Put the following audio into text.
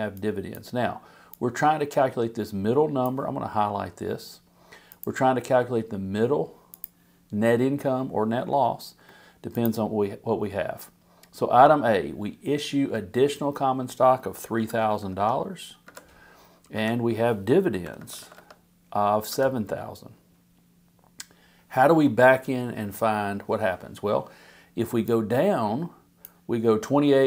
have dividends. Now, we're trying to calculate this middle number. I'm going to highlight this. We're trying to calculate the middle net income or net loss. Depends on what we have. So item A, we issue additional common stock of $3,000 and we have dividends of $7,000. How do we back in and find what happens? Well, if we go down, we go 28